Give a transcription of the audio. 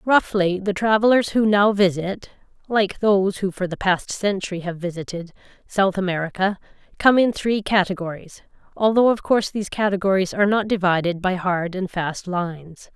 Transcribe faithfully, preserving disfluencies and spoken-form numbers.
Roughly, the travelers who now visit, like those who for the past century have visited South America, come in three categories, although of course these categories are not divided by hard and fast lines.